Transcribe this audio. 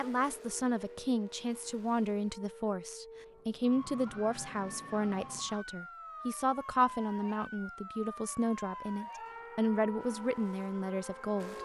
At last the son of a king chanced to wander into the forest, and came to the dwarf's house for a night's shelter. He saw the coffin on the mountain with the beautiful snowdrop in it, and read what was written there in letters of gold.